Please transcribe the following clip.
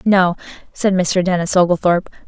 "No," said Mr. Dennis Oglethorpe,